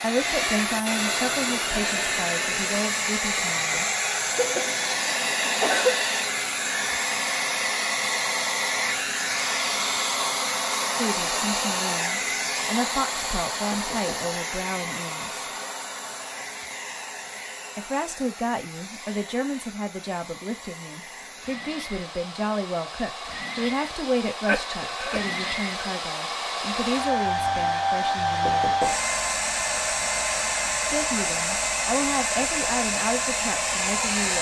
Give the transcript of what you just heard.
I looked at Benkai and shuffled his patience card with his old sleepy smile. Faded into the room, and a fox pelt ran tight over brow and ears. If Rast had got you, or the Germans had had the job of lifting you, your goose would have been jolly well cooked. He would have to wait at Rustchuk to get his return cargo, and could easily spare a fresh engineer. Give me them. I will have every item out of the truck to make a new